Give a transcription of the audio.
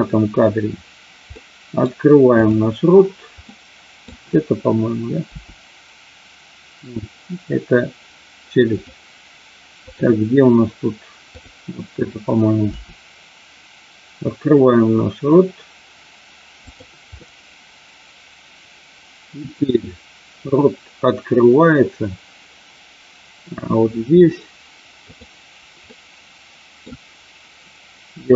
в этом кадре. Открываем наш рот. Это, по-моему, да? Это челюсть. Так, где у нас тут? Вот это, по-моему. Открываем наш рот. Теперь рот открывается. А вот здесь